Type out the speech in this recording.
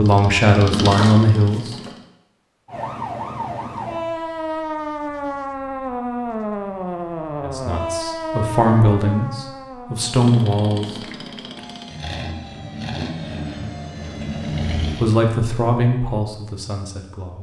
The long shadows lying on the hills. Chestnuts of farm buildings, of stone walls. Was like the throbbing pulse of the sunset glow.